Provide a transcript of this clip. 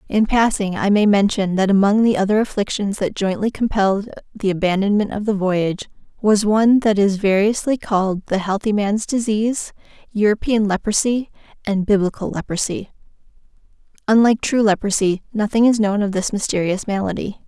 In passing, I may mention that among the other afflictions that jointly compelled the abandonment of the voyage was one that is variously called the healthy man's disease, European leprosy, and biblical leprosy. Unlike true leprosy, nothing is known of this mysterious malady.